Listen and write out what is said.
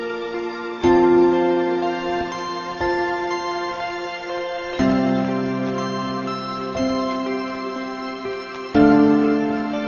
(no speech)